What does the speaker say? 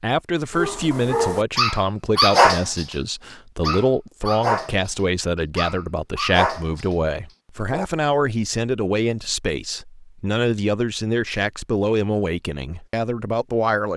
After the first few minutes of watching Tom click out the messages, the little throng of castaways that had gathered about the shack moved away. For half an hour, he sent it away into space, none of the others in their shacks below him awakening, gathered about the wireless